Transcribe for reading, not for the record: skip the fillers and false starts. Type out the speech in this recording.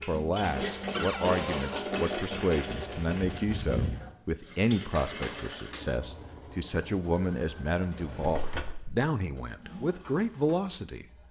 For alas, what arguments, what persuasions can I make use of, with any prospect of success, to such a woman as Madame Duval? Down he went with great velocity.